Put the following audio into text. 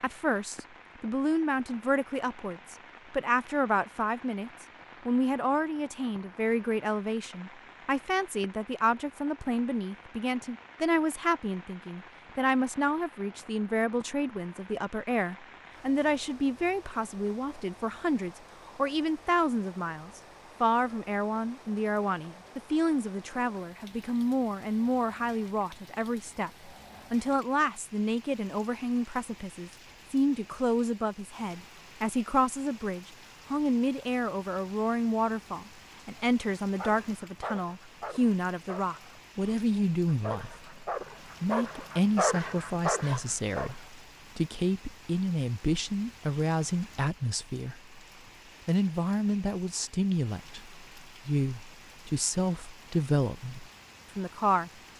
At first, the balloon mounted vertically upwards, but after about 5 minutes, when we had already attained a very great elevation, I fancied that the objects on the plain beneath began to... Then I was happy in thinking that I must now have reached the invariable trade winds of the upper air, and that I should be very possibly wafted for hundreds or even thousands of miles, far from Erewhon and the Erewhonian. The feelings of the traveler have become more and more highly wrought at every step, until at last the naked and overhanging precipices seem to close above his head as he crosses a bridge hung in mid-air over a roaring waterfall and enters on the darkness of a tunnel hewn out of the rock. Whatever you do in life, make any sacrifice necessary to keep in an ambition-arousing atmosphere, an environment that will stimulate you to self-development. From the car,